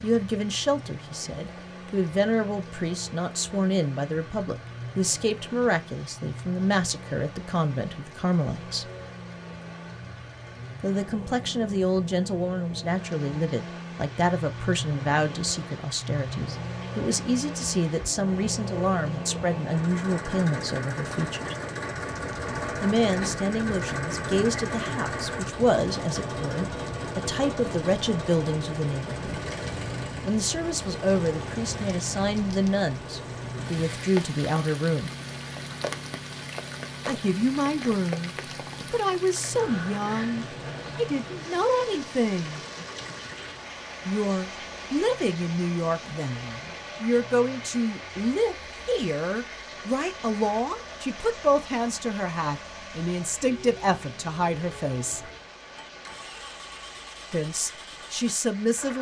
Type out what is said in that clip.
"You have given shelter," he said, "to a venerable priest not sworn in by the Republic, who escaped miraculously from the massacre at the convent of the Carmelites." Though the complexion of the old gentlewoman was naturally livid, like that of a person vowed to secret austerities, it was easy to see that some recent alarm had spread an unusual paleness over her features. The man, standing motionless, gazed at the house, which was, as it were, a type of the wretched buildings of the neighborhood. When the service was over, the priest made a sign to the nuns, who withdrew to the outer room. "I give you my word, but I was so young. I didn't know anything. You're living in New York now. You're going to live here right along?" She put both hands to her hat in the instinctive effort to hide her face. Thence she submissively